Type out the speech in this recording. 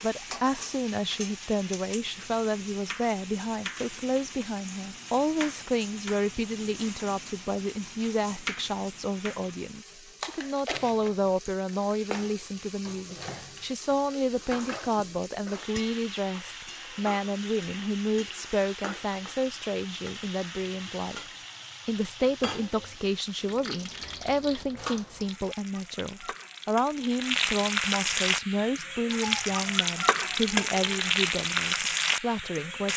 But as soon as she had turned away she felt that he was there, behind, so close behind her. All these things were repeatedly interrupted by the enthusiastic shouts of the audience. She could not follow the opera nor even listen to the music. She saw only the painted cardboard and the queerly dressed men and women who moved, spoke, and sang so strangely in that brilliant light. In the state of intoxication she was in, everything seemed simple and natural. Around him thronged Moscow's most brilliant young men, whom he evidently dominated, flattering, quite